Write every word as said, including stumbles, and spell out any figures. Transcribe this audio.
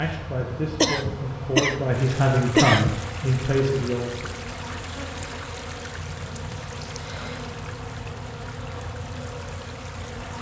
By the disappointment caused by his having come in place of your